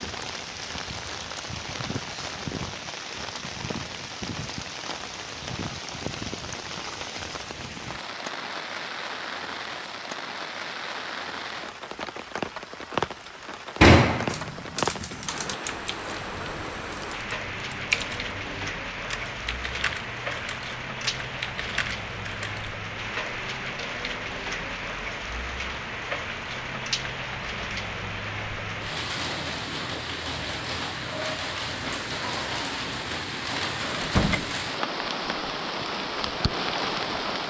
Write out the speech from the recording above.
(no speech)